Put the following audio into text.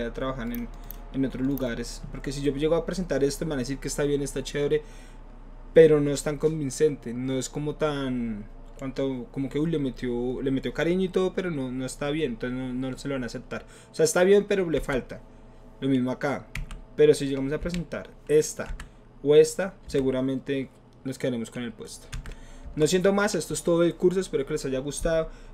trabajan en otros lugares, porque si yo llego a presentar esto me van a decir que está bien, está chévere, pero no es tan convincente, no es como tan como que le metió cariño y todo, pero no está bien, entonces no se lo van a aceptar. O sea, está bien, pero le falta. Lo mismo acá. Pero si llegamos a presentar esta o esta, seguramente nos quedaremos con el puesto. No siendo más, esto es todo el curso, espero que les haya gustado.